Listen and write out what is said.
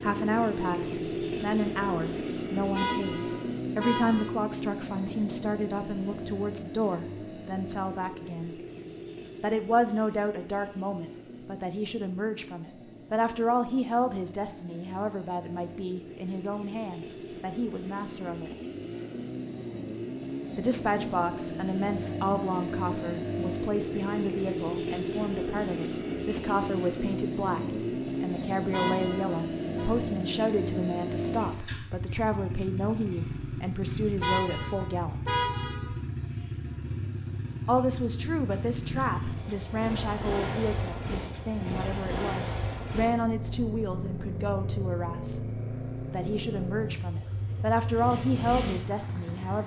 Half an hour passed, then an hour. No one appeared. Every time the clock struck, Fantine started up and looked towards the door, then fell back again. That it was no doubt a dark moment, but that he should emerge from it; that after all he held his destiny, however bad it might be, in his own hand; that he was master of it. The dispatch box, an immense oblong coffer, was placed behind the vehicle and formed a part of it. This coffer was painted black, and the cabriolet yellow. The postman shouted to the man to stop, but the traveler paid no heed, and pursued his road at full gallop. All this was true, but this trap, this ramshackle old vehicle, this thing, whatever it was, ran on its two wheels and could go to Arras. That he should emerge from it; that after all he held his destiny, however